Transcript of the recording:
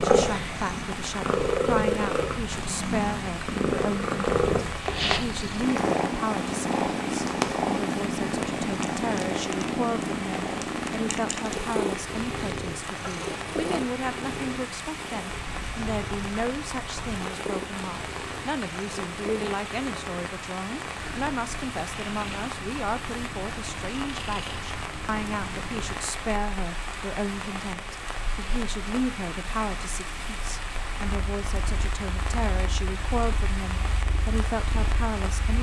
She shrank back with a shudder, crying out that he should spare her her own complaint, that he should leave her the power to silence. And her voice had such a tone of terror as she recoiled from him, that he felt how powerless any protest would be. Women would have nothing to expect then, and there'd be no such thing as broken heart. None of you seem to really like any story but your own, and I must confess that among us we are putting forth a strange baggage, crying out that he should spare her her own contempt, that he should leave her the power to seek peace. And her voice had such a tone of terror as she recoiled from him, that he felt how powerless any